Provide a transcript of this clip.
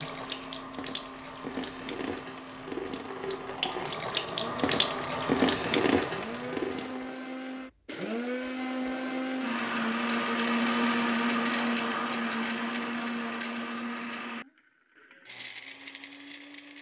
(no speech)